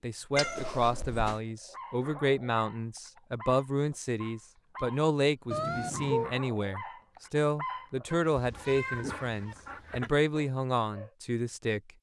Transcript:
They swept across the valleys, over great mountains, above ruined cities, but no lake was to be seen anywhere. Still, the turtle had faith in his friends, and bravely hung on to the stick.